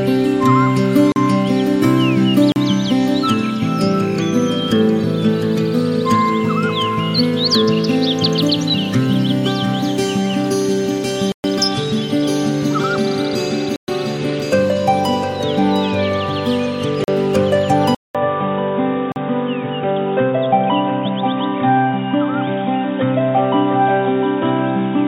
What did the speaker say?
(no speech)